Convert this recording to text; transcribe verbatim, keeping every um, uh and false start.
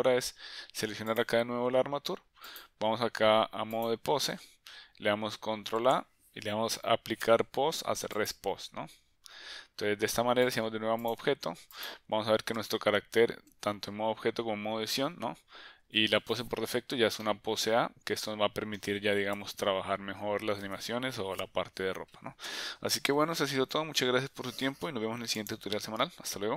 compra es seleccionar acá de nuevo la Armature. Vamos acá a modo de pose, le damos control A y le damos a aplicar pose, hacer rest pose, ¿no? Entonces de esta manera, si vamos de nuevo a modo objeto, vamos a ver que nuestro carácter, tanto en modo objeto como en modo edición, ¿no? Y la pose por defecto ya es una pose A, que esto nos va a permitir ya, digamos, trabajar mejor las animaciones o la parte de ropa, ¿no? Así que bueno, eso ha sido todo. Muchas gracias por su tiempo y nos vemos en el siguiente tutorial semanal. Hasta luego.